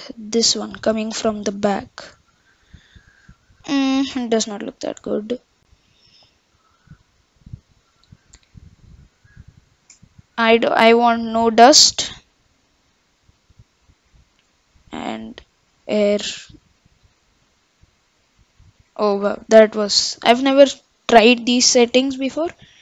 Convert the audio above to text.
this one coming from the back. It does not look that good. I want no dust and air. Oh wow, that was, I've never tried these settings before,